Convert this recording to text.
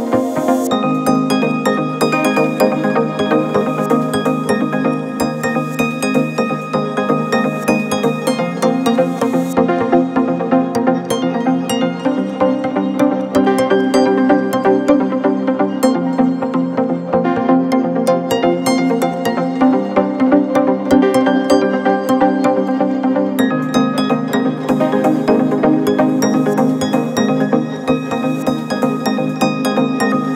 (no speech)